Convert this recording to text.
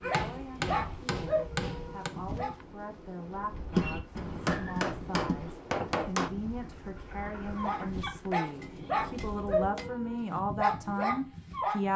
California have always bred their lapdogs of a small size, convenient for carrying in the sleigh. Keep a little love for me all that time?" he